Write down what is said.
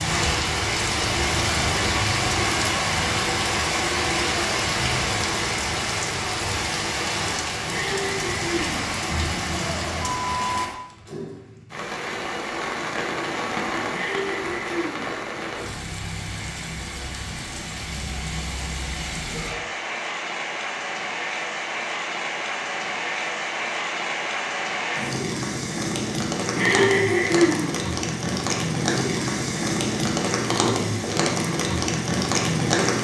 (no speech)